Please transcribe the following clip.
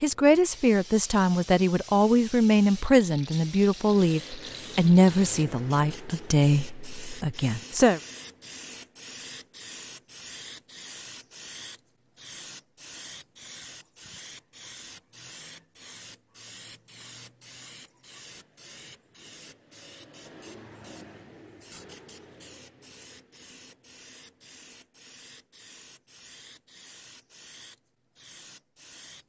His greatest fear at this time was that he would always remain imprisoned in the beautiful leaf and never see the light of day again. So,